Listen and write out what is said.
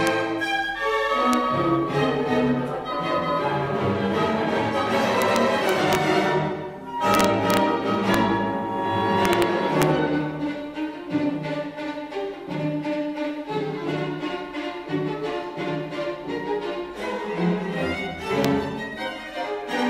(no speech)